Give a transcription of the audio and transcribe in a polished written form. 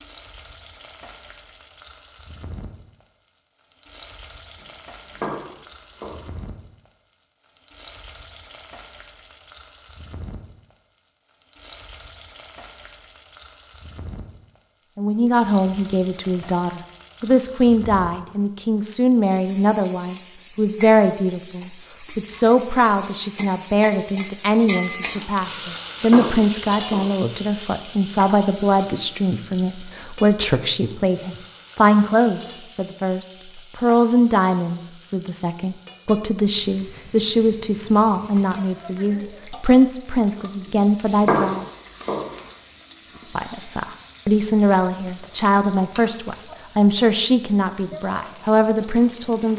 And when he got home he gave it to his daughter. But this queen died, and the king soon married another wife, who was very beautiful, but so proud that she could not bear to think that anyone could surpass her. Then the prince got down and looked at her foot, and saw by the blood that streamed from it what a trick she had played him. "Fine clothes," said the first. "Pearls and diamonds," said the second. "Look to this shoe. This shoe is too small, and not made for you. Prince, prince, look again for thy bride." "Why, that's a pretty Cinderella here, the child of my first wife. I am sure she cannot be the bride." However, the prince told him